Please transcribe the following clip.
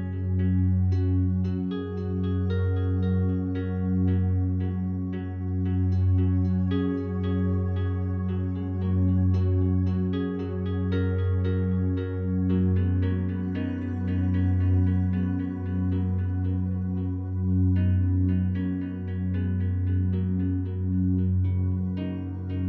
(no speech)